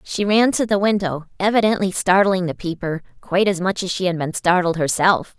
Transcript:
She ran to the window, evidently startling the peeper, quite as much as she had been startled herself.